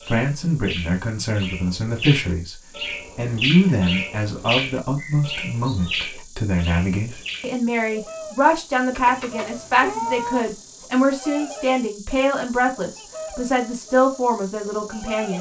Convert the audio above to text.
France and Britain are concerned with us in the fisheries, and view them as of the utmost moment to their navigation." And Mary rushed down the path again as fast as they could, and were soon standing, pale and breathless, beside the still form of their little companion.